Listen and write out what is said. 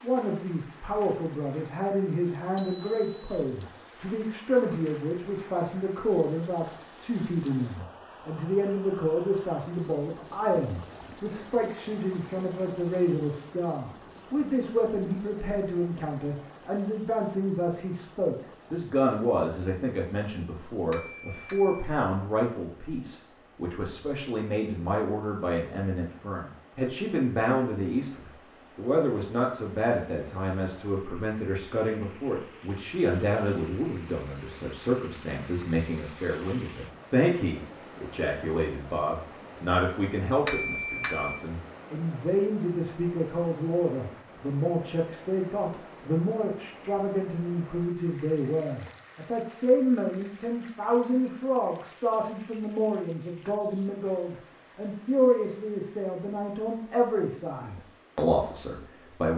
One of these powerful brothers had in his hand a great pole, to the extremity of which was fastened a cord of about 2 feet in length, and to the end of the cord was fastened a ball of iron, with spikes shooting from it like the rays of a star. With this weapon he prepared to encounter, and advancing thus he spoke. This gun was, as I think I've mentioned before, a 4-pound rifle piece, which was specially made to my order by an eminent firm. Had she been bound to the eastward, the weather was not so bad at that time as to have prevented her scudding before it, which she undoubtedly would have done under such circumstances, making a fair wind of it. "Thank ye," ejaculated Bob. "Not if we can help it, Mr. Johnson." In vain did the speaker call to order. The more checks they got, the more extravagant and inquisitive they were. At that same moment 10,000 frogs started from the moorings of Gog and Magog, and furiously assailed the knight on every side. "Officer, by